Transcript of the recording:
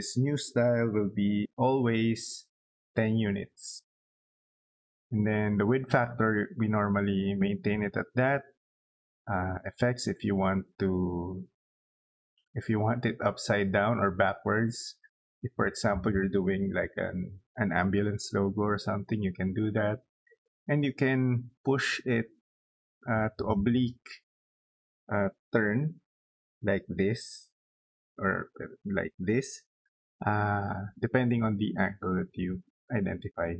This new style will be always 10 units. And then the width factor, we normally maintain it at that. Effects, if you want it upside down or backwards, if for example you're doing like an ambulance logo or something, you can do that. And you can push it to oblique turn like this or like this, depending on the angle that you identify.